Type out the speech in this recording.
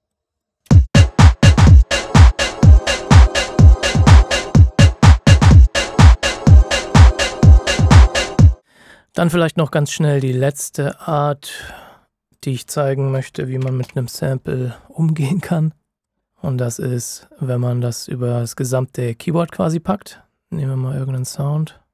Dann vielleicht noch ganz schnell die letzte Art, die ich zeigen möchte, wie man mit einem Sample umgehen kann. Und das ist, wenn man das über das gesamte Keyboard quasi packt. Nehmen wir mal irgendeinen Sound.